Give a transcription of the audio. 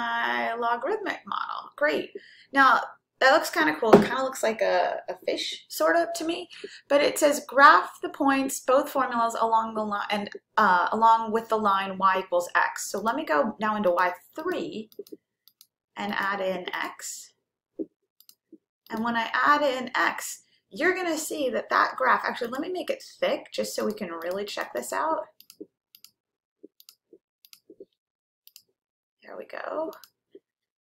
my logarithmic model. Great. Now, that looks kind of cool. It kind of looks like a fish, sort of, to me. But it says graph the points, both formulas along the line, and along with the line y equals x. So let me go now into y3 and add in x. And when I add in x, you're going to see that that graph, actually, let me make it thick just so we can really check this out. There we go.